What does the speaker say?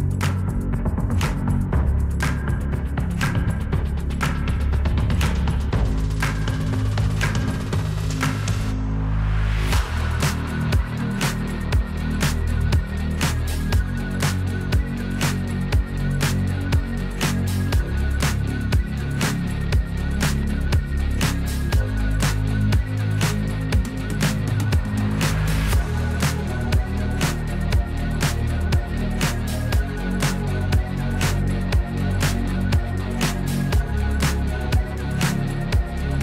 (no speech)